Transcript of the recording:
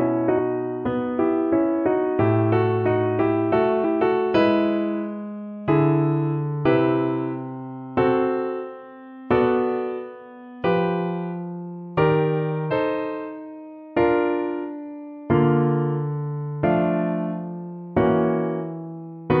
(no speech)